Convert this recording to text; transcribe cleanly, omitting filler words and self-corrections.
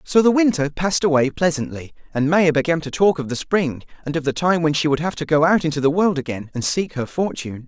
So the winter passed away pleasantly, and Maya began to talk of the spring and of the time when she would have to go out into the world again and seek her fortune.